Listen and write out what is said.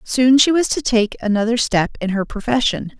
Soon she was to take another step in her profession.